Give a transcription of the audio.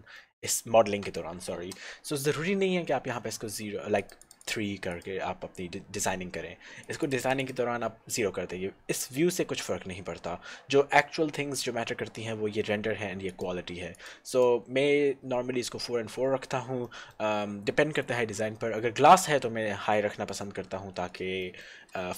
इस मॉडलिंग के दौरान, सॉरी। सो ज़रूरी नहीं है कि आप यहाँ पे इसको 3 करके आप अपनी डिज़ाइनिंग करें। इसको डिज़ाइनिंग के दौरान आप 0 कर देंगे, इस व्यू से कुछ फ़र्क नहीं पड़ता। जो एक्चुअल थिंग्स जो मैटर करती हैं वो ये रेंडर है एंड ये क्वालिटी है। सो मैं नॉर्मली इसको 4 and 4 रखता हूँ, डिपेंड करता है डिज़ाइन पर। अगर ग्लास है तो मैं हाई रखना पसंद करता हूँ ताकि